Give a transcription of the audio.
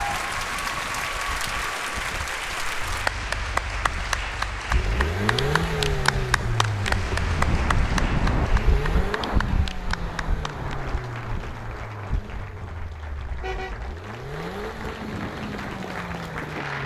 (no speech)